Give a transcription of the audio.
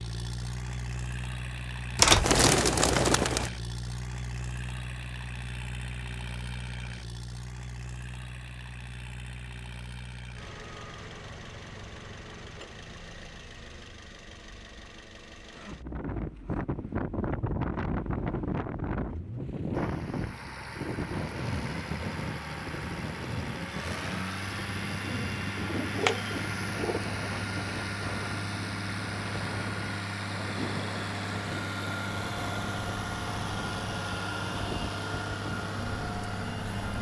(no speech)